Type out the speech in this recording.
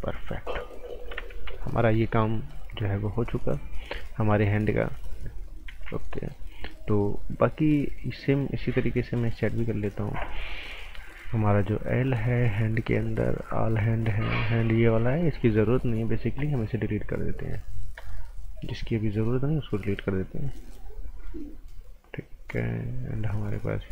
Perfect, हमारा ये काम जो है वो हो चुका हमारे हैंड का। ओके, तो बाकी सेम इसी तरीके से मैं सेट भी कर लेता हूँ। हमारा जो एल है हैंड के अंदर ऑल हैंड है, हैंड ये वाला है, इसकी ज़रूरत नहीं है बेसिकली, हम इसे डिलीट कर देते हैं। जिसकी अभी ज़रूरत नहीं उसको डिलीट कर देते हैं, ठीक है। एंड हमारे पास